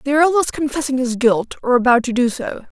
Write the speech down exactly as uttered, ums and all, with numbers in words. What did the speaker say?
They are almost confessing his guilt, or about to do so.